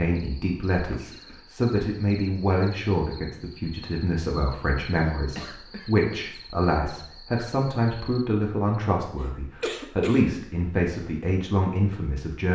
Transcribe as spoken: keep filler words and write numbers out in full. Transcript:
in deep letters, so that it may be well insured against the fugitiveness of our French memories, which, alas, have sometimes proved a little untrustworthy, at least in face of the age-long infamous of Germany.